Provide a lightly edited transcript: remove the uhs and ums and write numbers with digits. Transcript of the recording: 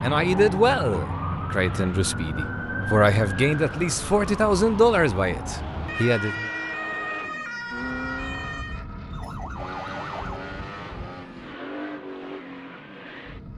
And I did well, cried Tender Speedy, for I have gained at least $40,000 by it, he added.